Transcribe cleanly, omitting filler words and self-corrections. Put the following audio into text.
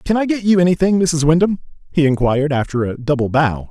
"Can I get you anything, Mrs. Wyndham?" he inquired after a double bow.